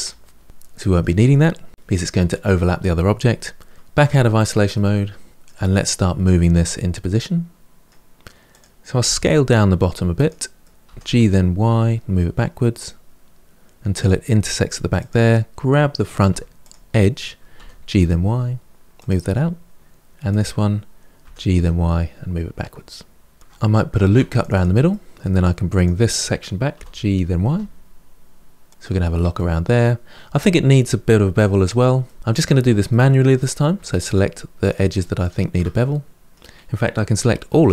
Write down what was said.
So we won't be needing that because it's going to overlap the other object. Back out of isolation mode, and let's start moving this into position. So I'll scale down the bottom a bit, G then Y, move it backwards until it intersects at the back there. Grab the front edge, G then Y, move that out, and this one, G then Y, and move it backwards. I might put a loop cut around the middle, and then I can bring this section back, G then Y. So we're going to have a lock around there. I think it needs a bit of a bevel as well. I'm just going to do this manually this time, so select the edges that I think need a bevel. In fact, I can select all